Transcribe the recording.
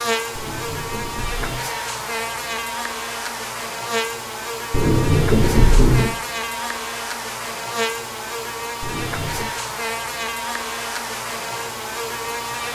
(no speech)